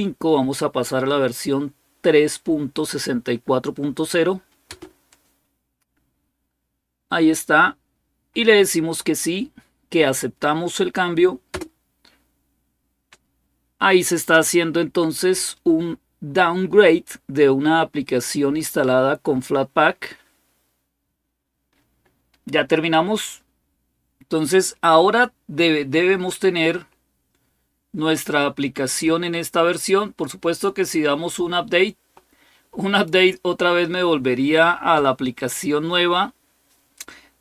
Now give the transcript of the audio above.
vamos a pasar a la versión 3.64.0. Ahí está. Y le decimos que sí, que aceptamos el cambio. Ahí se está haciendo entonces un downgrade de una aplicación instalada con Flatpak. Ya terminamos. Entonces ahora debemos tener nuestra aplicación en esta versión. Por supuesto que si damos un update otra vez me volvería a la aplicación nueva.